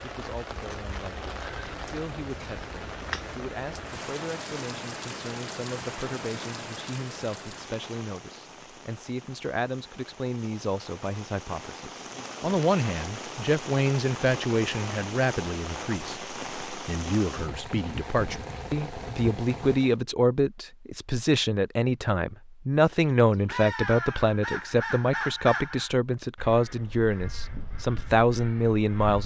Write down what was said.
which was altogether unlikely. Still he would test them. He would ask for further explanations concerning some of the perturbations which he himself had specially noticed, and see if Mr. Adams could explain these also by his hypothesis. On the one hand, Jeff Wayne's infatuation had rapidly increased, in view of her speedy departure. The obliquity of its orbit, its position at any time. Nothing known, in fact, about the planet except the microscopic disturbance it caused in Uranus, some 1,000 million miles